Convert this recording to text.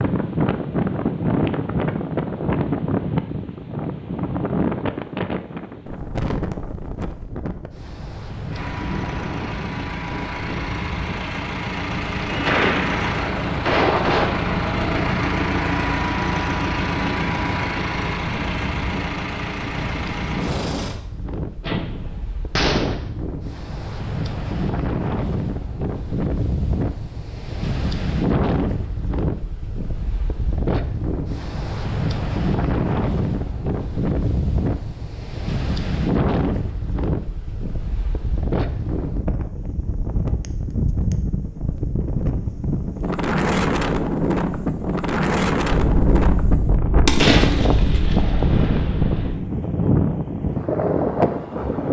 (no speech)